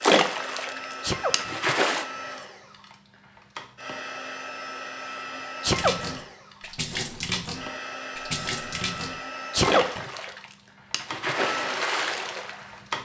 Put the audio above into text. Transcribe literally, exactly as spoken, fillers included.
(no speech)